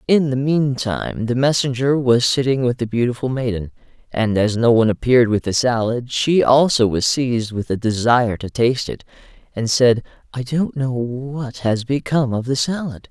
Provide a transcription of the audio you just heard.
In the meantime, the messenger was sitting with the beautiful maiden, and as no one appeared with the salad, she also was seized with a desire to taste it, and said, "I don't know what has become of the salad."